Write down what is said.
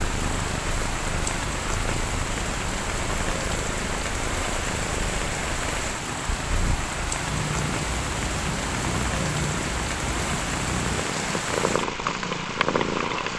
(no speech)